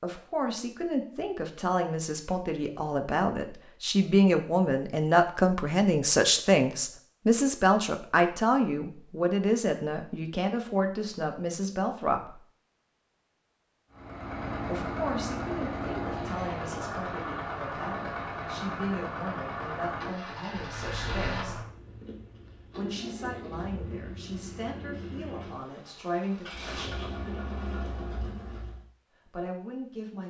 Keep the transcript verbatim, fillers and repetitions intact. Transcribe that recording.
Of course he couldn't think of telling Missus Pontellier all about it, she being a woman and not comprehending such things. "Missus Belthrop, I tell you what it is, Edna, you can't afford to snub Missus Belthrop." Of course he couldn't think of telling Missus Pontellier all about it, she being a woman and not comprehending such things. When she sat lying there, she stamped her heel upon it, striving to crush it. But I wouldn't give my